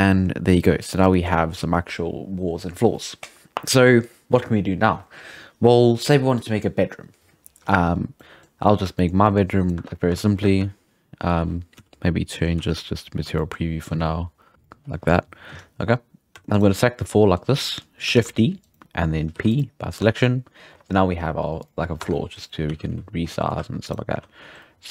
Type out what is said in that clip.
And there you go. So now we have some actual walls and floors. So what can we do now? Well, say we wanted to make a bedroom. I'll just make my bedroom very simply. Maybe change this just material preview for now, like that. Okay. I'm going to select the floor like this, Shift D, and then P by selection. So now we have our like a floor just so we can resize and stuff like that.